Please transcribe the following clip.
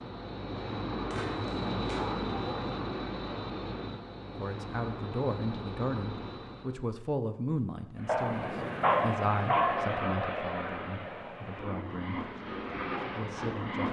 For it's out of the door into the garden, which was full of moonlight and stillness, as I, supplemented from within, with a broad grin, was sitting just